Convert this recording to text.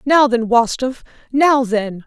Now then, Wastov, now then!